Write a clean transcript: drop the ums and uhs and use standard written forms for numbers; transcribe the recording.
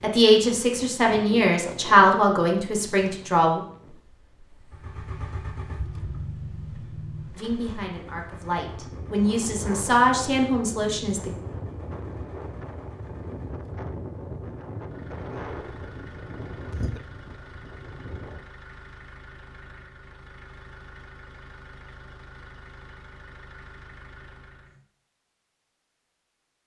At the age of 6 or 7 years, a child, while going to a spring to draw, leaving behind an arc of light. When used as a massage, Sandholm's lotion is the